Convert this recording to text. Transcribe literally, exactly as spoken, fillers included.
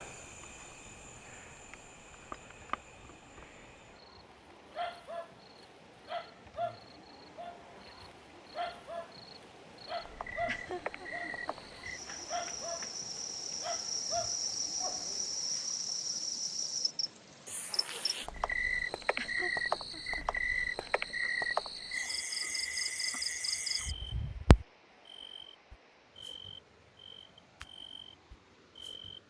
(no speech)